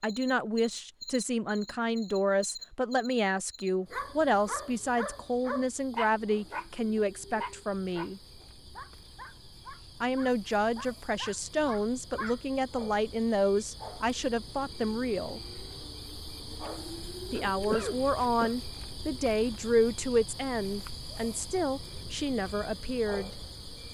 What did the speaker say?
I do not wish to seem unkind, Doris, but let me ask you, what else besides coldness and gravity can you expect from me? I am no judge of precious stones, but looking at the light in those, I should have thought them real. The hours wore on, the day drew to its end, and still she never appeared.